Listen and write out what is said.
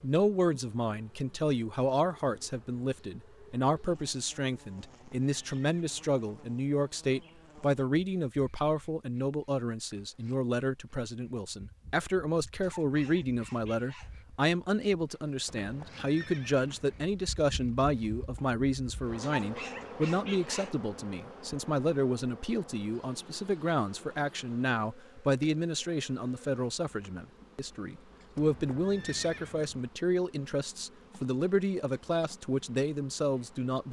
No words of mine can tell you how our hearts have been lifted and our purposes strengthened in this tremendous struggle in New York State by the reading of your powerful and noble utterances in your letter to President Wilson. After a most careful rereading of my letter, I am unable to understand how you could judge that any discussion by you of my reasons for resigning would not be acceptable to me, since my letter was an appeal to you on specific grounds for action now by the administration on the federal suffrage men, history, who have been willing to sacrifice material interests for the liberty of a class to which they themselves do not belong.